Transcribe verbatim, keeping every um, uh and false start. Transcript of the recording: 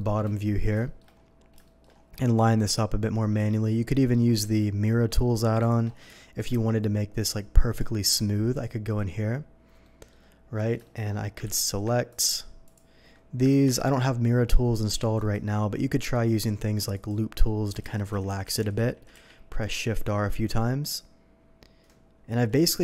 bottom view here and line this up a bit more manually. You could even use the Miro Tools add-on if you wanted to make this like perfectly smooth. I could go in here, right, and I could select these. I don't have Miro Tools installed right now, but you could try using things like Loop Tools to kind of relax it a bit. Press Shift R a few times, and I've basically